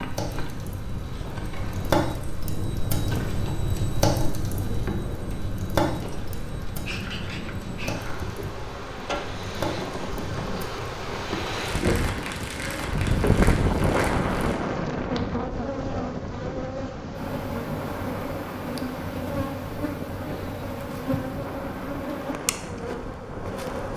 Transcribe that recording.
(no speech)